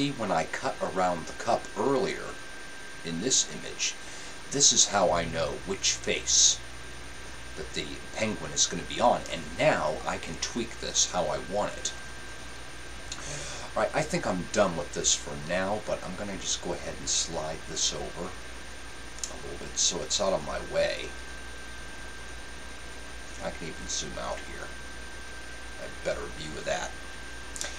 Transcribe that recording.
When I cut around the cup earlier in this image, this is how I know which face that the penguin is going to be on, and now I can tweak this how I want it. Alright, I think I'm done with this for now, but I'm going to just go ahead and slide this over a little bit so it's out of my way. I can even zoom out here. I have a better view of that.